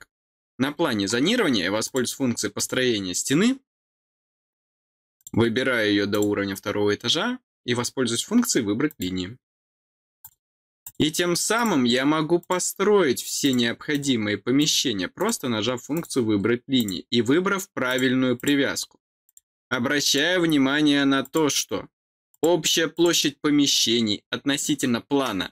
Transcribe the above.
На плане зонирования я воспользуюсь функцией построения стены. Выбираю ее до уровня 2-го этажа и воспользуюсь функцией выбрать линии. И тем самым я могу построить все необходимые помещения, просто нажав функцию «Выбрать линии» и выбрав правильную привязку. Обращаю внимание на то, что общая площадь помещений относительно плана